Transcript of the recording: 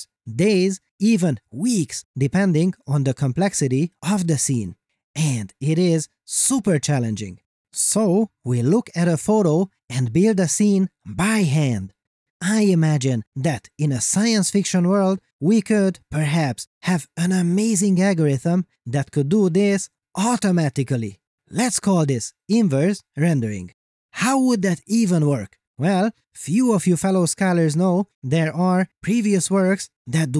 months, days, even weeks, depending on the complexity of the scene. And it is super challenging. So we look at a photo and build a scene by hand. I imagine that in a science fiction world, we could perhaps have an amazing algorithm that could do this automatically. Let's call this inverse rendering. How would that even work? Well, few of you fellow scholars know there are previous works that do